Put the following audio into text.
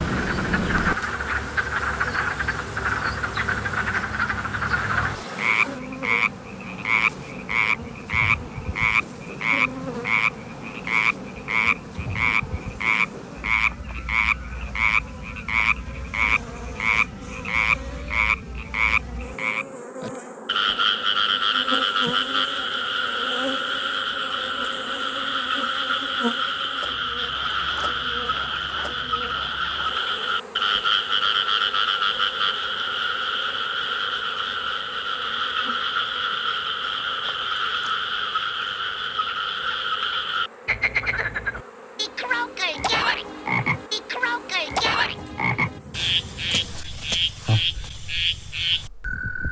(no speech)